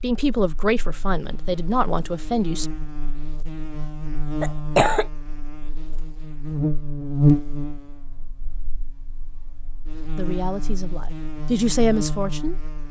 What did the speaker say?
Being people of great refinement, they did not want to offend you. The realities of life. Did you say a misfortune?